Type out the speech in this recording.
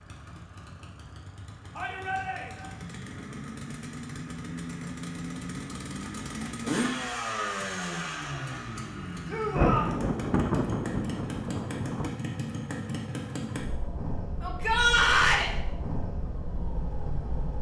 Are you ready?